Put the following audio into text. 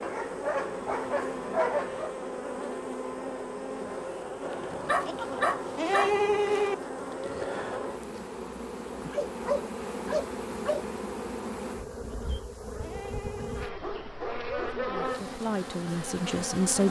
Reply to all messengers, and so